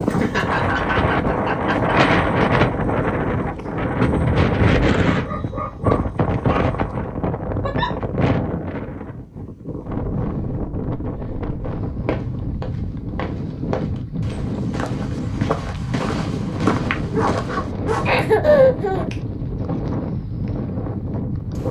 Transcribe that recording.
(no speech)